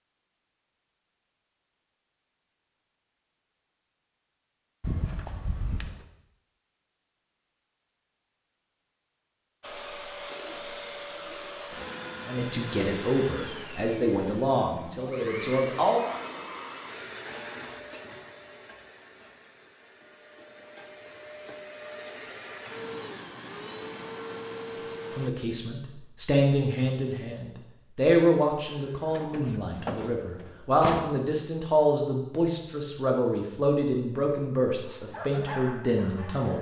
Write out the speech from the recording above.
To get it over as they went along until they had absorbed all. From the casement, standing hand in hand, they were watching the calm moonlight on the river, while from the distant halls the boisterous revelry floated in broken bursts of faint-heard din and tumult.